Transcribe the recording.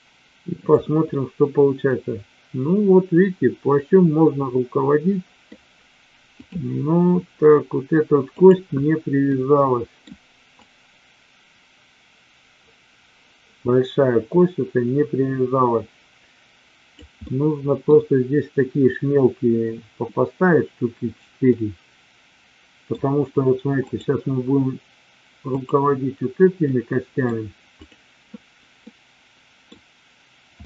И посмотрим, что получается. Ну вот видите, плащом можно руководить. Но так вот эта вот кость не привязалась. Большая кость это не привязалась. Нужно просто здесь такие шмелки поставить, штуки 4. Потому что вот смотрите, сейчас мы будем руководить вот этими костями.